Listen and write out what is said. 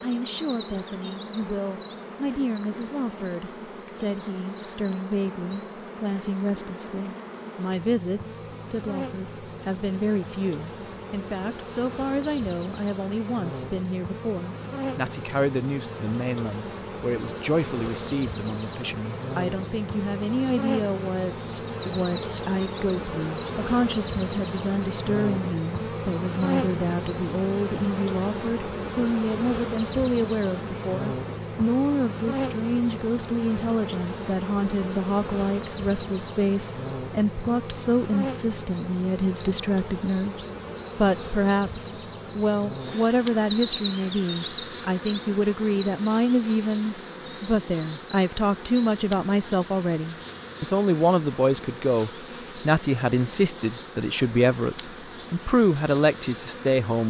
I am sure, Bethany, you will, my dear Mrs. Lawford, said he, stirring vaguely, glancing restlessly. My visits, said Lawford, have been very few. In fact, so far as I know, I have only once been here before. Natty carried the news to the mainland, where it was joyfully received among the fishermen. I don't think you have any idea what I go through. A consciousness had begun to stir in him that was neither that of the old Evie Lawford, whom he had never been fully aware of before, nor of this strange ghostly intelligence that haunted the hawk-like, restless face and plucked so insistently at his distracted nerves. But perhaps, well, whatever that history may be, I think you would agree that mine is even... But there, I have talked too much about myself already. If only one of the boys could go, Natty had insisted that it should be Everett, and Prue had elected to stay home